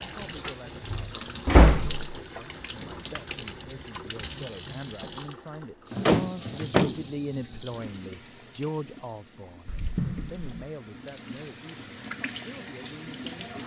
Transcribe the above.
Yours repeatedly and imploringly, George Osborne. Then he mailed it that note.